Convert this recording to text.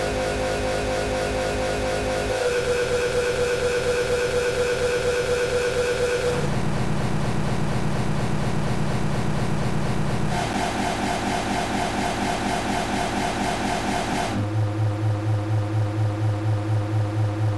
(no speech)